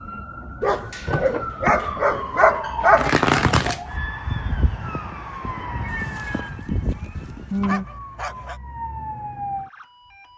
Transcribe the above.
(no speech)